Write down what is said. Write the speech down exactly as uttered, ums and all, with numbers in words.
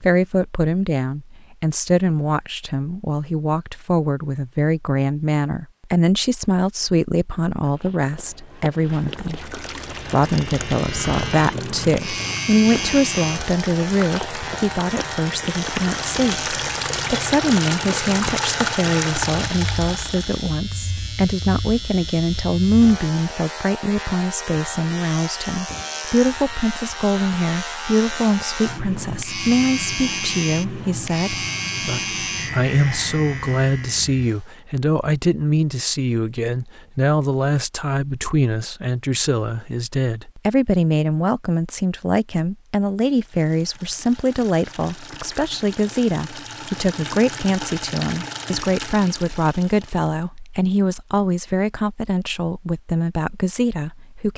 Fairyfoot put him down, and stood and watched him while he walked forward with a very grand manner. And then she smiled sweetly upon all the rest, every one of them. Robin Goodfellow saw that too. When he went to his loft under the roof, he thought at first that he could not sleep. But suddenly his hand touched the fairy whistle, and he fell asleep at once, and did not waken again until a moonbeam fell brightly upon his face and aroused him. "Beautiful Princess Goldenhair, beautiful and sweet princess, may I speak to you?" he said. But I am so glad to see you, and oh, I didn't mean to see you again, now the last tie between us, Aunt Drusilla, is dead. Everybody made him welcome and seemed to like him, and the lady fairies were simply delightful, especially Gauzita, who took a great fancy to him. He was great friends with Robin Goodfellow, and he was always very confidential with them about Gauzita, who